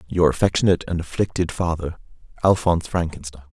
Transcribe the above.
Your affectionate and afflicted father, Alphonse Frankenstein.